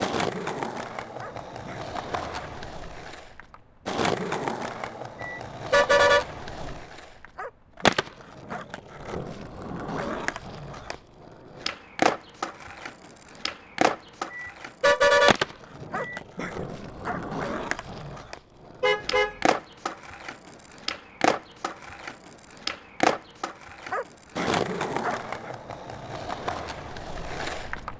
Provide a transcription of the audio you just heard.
(no speech)